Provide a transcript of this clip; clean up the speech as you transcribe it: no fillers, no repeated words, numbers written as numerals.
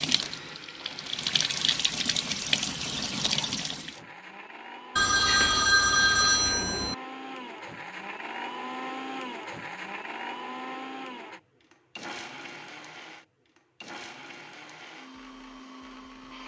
(no speech)